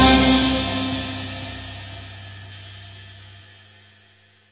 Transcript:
(no speech)